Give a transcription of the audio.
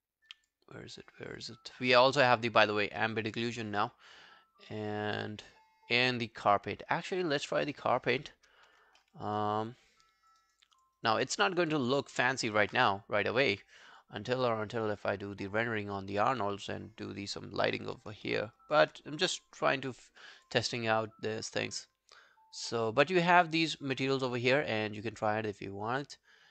Where is it? Where is it? We also have the, by the way, ambient occlusion now, and the car paint. Actually, let's try the car paint. Now it's not going to look fancy right now, right away, until if I do the rendering on the Arnolds and do some lighting over here. But I'm just trying to testing out these things. So, but you have these materials over here, and you can try it if you want.